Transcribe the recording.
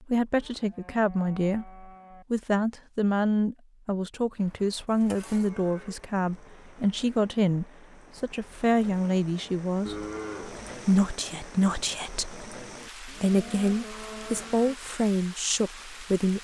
We had better take a cab, my dear." With that, the man I was talking to swung open the door of his cab, and she got in. Such a fair young lady she was. "Not yet, not yet." And again his whole frame shook with an